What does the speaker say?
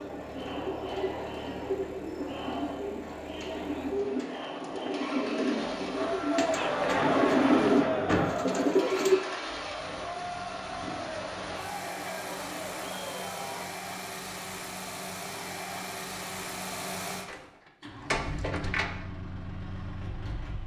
(no speech)